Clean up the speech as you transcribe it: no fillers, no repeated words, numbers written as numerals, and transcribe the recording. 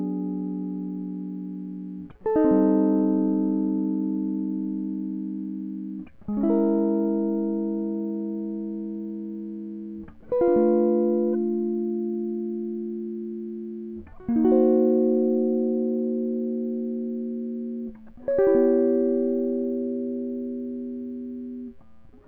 (no speech)